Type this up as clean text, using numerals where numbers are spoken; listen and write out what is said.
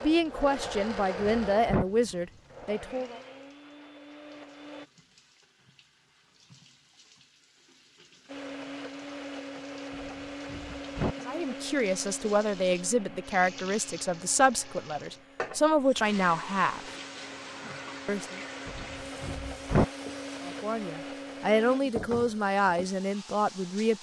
Being questioned by Glinda and the wizard, they told us. I am curious as to whether they exhibit the characteristics of the subsequent letters, some of which I now have. First, California. I had only to close my eyes and in thought would reappear.